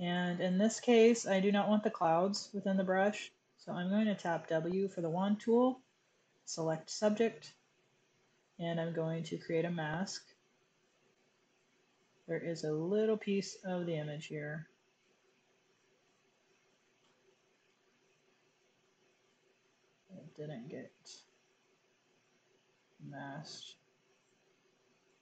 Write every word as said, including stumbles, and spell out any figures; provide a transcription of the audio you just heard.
And in this case, I do not want the clouds within the brush. So I'm going to tap W for the wand tool, select subject, and I'm going to create a mask. There is a little piece of the image here. It didn't get masked.